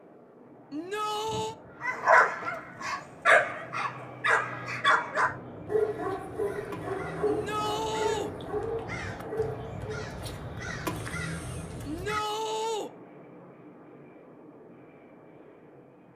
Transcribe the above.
No! No! No!